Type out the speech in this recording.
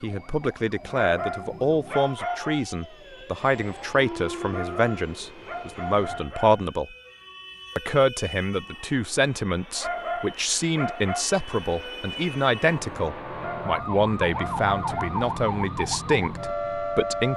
He had publicly declared that of all forms of treason, the hiding of traitors from his vengeance was the most unpardonable. It occurred to him that the two sentiments, which seemed inseparable and even identical, might one day be found to be not only distinct, but